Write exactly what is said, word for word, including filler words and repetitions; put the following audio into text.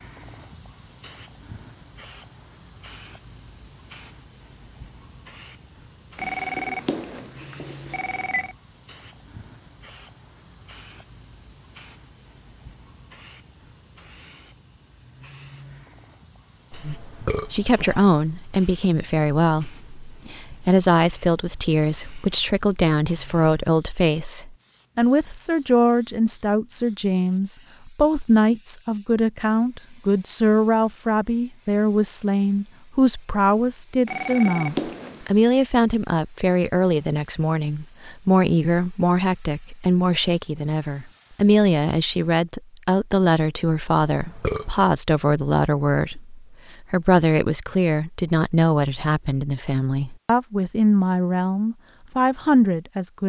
She kept her own, and became it very well. And his eyes filled with tears, which trickled down his furrowed old face. And with Sir George and stout Sir James, both knights of good account, good Sir Ralph Raby there was slain, whose prowess did surmount. Amelia found him up very early the next morning, more eager, more hectic, and more shaky than ever. Amelia, as she read out the letter to her father, paused over the latter word. Her brother, it was clear, did not know what had happened in the family. I have within my realm five hundred as good